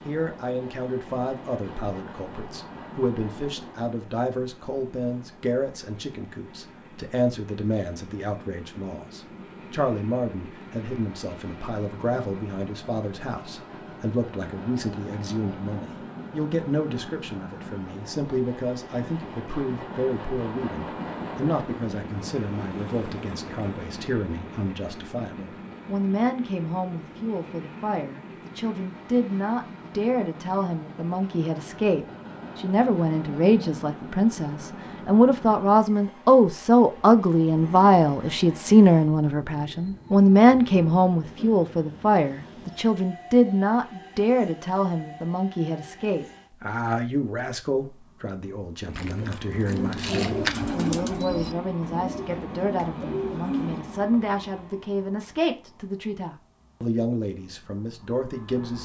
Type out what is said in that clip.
Here I encountered 5 other powdered culprits, who had been fished out of divers coal bins, garrets, and chicken coops, to answer the demands of the outraged Moths. Charley Marden had hidden himself in a pile of gravel behind his father's house, and looked like a recently exhumed mummy. You'll get no description of it from me, simply because I think it will prove very poor reading, and not because I consider my revolt against Conway's tyranny unjustifiable. When the man came home with fuel for the fire, the children did not dare to tell him that the monkey had escaped. She never went into rages like the princess, and would have thought Rosamond oh so ugly and vile if she had seen her in one of her passions. When the man came home with fuel for the fire, the children did not dare to tell him that the monkey had escaped. "Ah, you rascal!" cried the old gentleman after hearing my story. When the little boy was rubbing his eyes to get the dirt out of them, the monkey made a sudden dash out of the cave and escaped to the treetop. The young ladies, from Miss Dorothy Gibbs's